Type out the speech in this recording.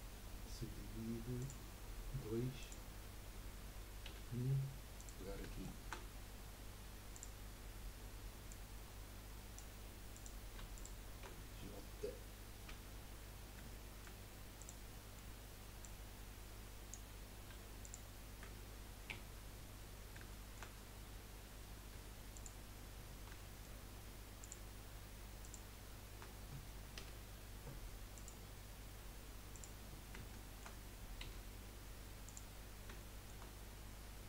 se divide 2 1, pegar aqui. J.